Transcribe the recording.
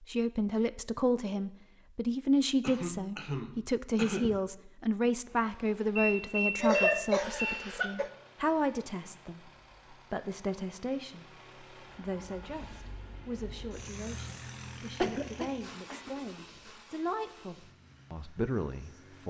She opened her lips to call to him, but even as she did so, he took to his heels and raced back over the road they had travelled so precipitously. How I detest them! But this detestation, though so just, was of short duration, for she looked again and exclaimed, "Delightful!" Lost bitterly,